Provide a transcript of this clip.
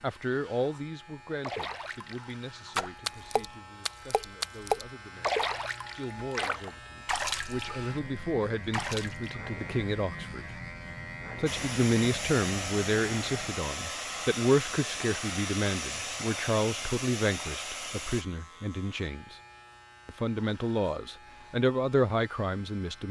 After all these were granted, it would be necessary to proceed to the discussion of those other demands, still more exorbitant, which a little before had been transmitted to the king at Oxford. Such ignominious terms were there insisted on, that worse could scarcely be demanded, were Charles totally vanquished, a prisoner and in chains. The fundamental laws, and of other high crimes and misdemeanors.